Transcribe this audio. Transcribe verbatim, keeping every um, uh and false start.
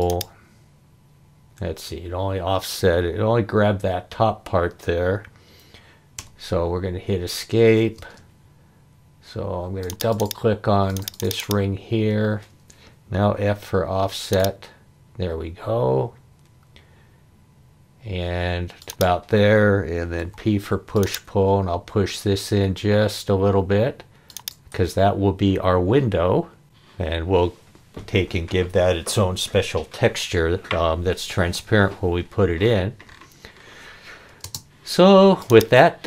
let's see, it only offset, it only grabbed that top part there. So we're going to hit escape. So I'm going to double click on this ring here. Now F for offset. There we go. And it's about there. And then P for push pull. And I'll push this in just a little bit, because that will be our window. And we'll take and give that its own special texture um, that's transparent when we put it in. So with that